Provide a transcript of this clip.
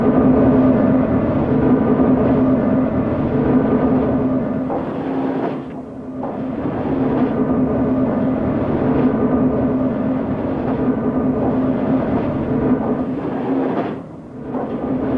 (no speech)